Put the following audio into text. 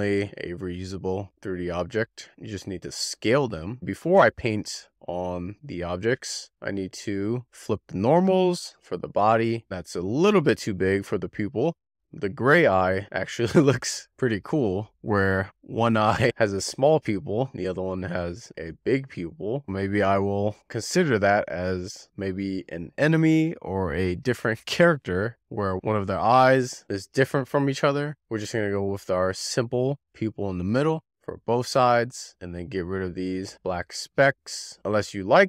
a reusable 3D object. You just need to scale them. Before I paint on the objects, I need to flip the normals for the body. That's a little bit too big for the pupil. The gray eye actually looks pretty cool, where one eye has a small pupil, the other one has a big pupil. Maybe I will consider that as maybe an enemy or a different character where one of their eyes is different from each other. We're just going to go with our simple pupil in the middle for both sides, and then get rid of these black specks. Unless you like